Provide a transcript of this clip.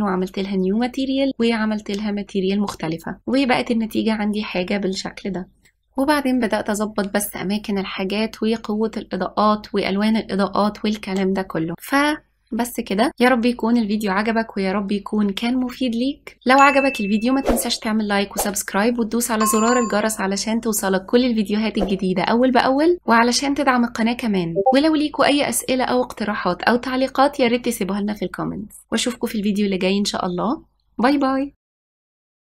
وعملت لها نيو ماتيريال وعملت لها ماتيريال مختلفة، وبقت النتيجة عندي حاجة بالشكل ده. وبعدين بدأت أظبط بس أماكن الحاجات وقوة الإضاءات وألوان الإضاءات والكلام ده كله. بس كده. يا رب يكون الفيديو عجبك ويا رب يكون كان مفيد ليك. لو عجبك الفيديو ما تنساش تعمل لايك وسبسكرايب وتدوس على زرار الجرس علشان توصلك كل الفيديوهات الجديدة أول بأول، وعلشان تدعم القناة كمان. ولو ليكوا أي أسئلة أو اقتراحات أو تعليقات يا ريت تسيبوها لنا في الكومنتس، واشوفكم في الفيديو اللي جاي إن شاء الله. باي باي.